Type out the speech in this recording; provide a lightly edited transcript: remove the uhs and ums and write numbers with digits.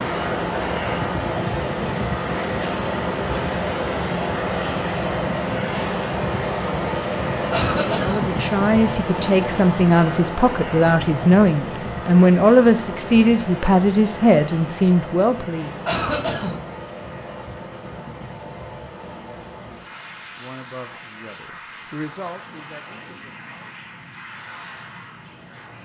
Oliver tried if he could take something out of his pocket without his knowing it, and when Oliver succeeded, he patted his head and seemed well pleased. One above the other. The result is that each of them